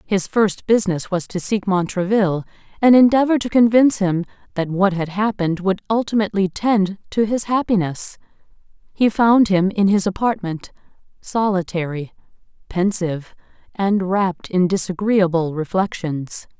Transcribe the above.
His first business was to seek Montraville and endeavor to convince him that what had happened would ultimately tend to his happiness. He found him in his apartment, solitary, pensive, and wrapped in disagreeable reflections.